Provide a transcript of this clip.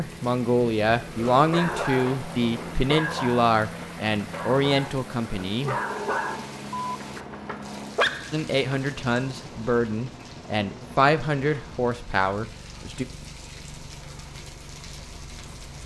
Mongolia, belonging to the Peninsular and Oriental Company, 800 tons burden and 500 horsepower.